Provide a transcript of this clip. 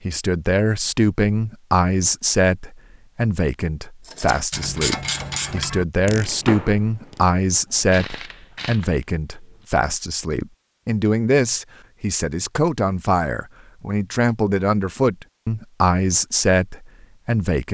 He stood there, stooping, eyes set and vacant, fast asleep. He stood there, stooping, eyes set and vacant, fast asleep. In doing this, he set his coat on fire when he trampled it underfoot, eyes set and vacant.